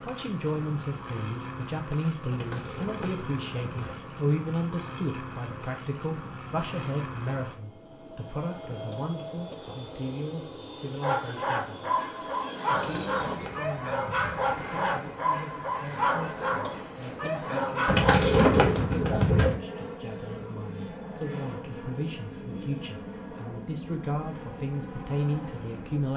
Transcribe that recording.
Such enjoyments as these, the Japanese believe, cannot be appreciated or even understood by the practical, rush-ahead American, the product of the wonderful imperial civilization. To want a provision for the future and the disregard for things pertaining to the accumulation